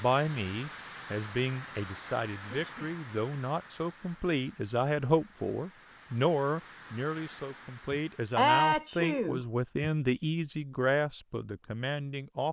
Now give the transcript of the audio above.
by me as being a decided victory, though not so complete as I had hoped for, nor nearly so complete as I now think was within the easy grasp of the commanding officer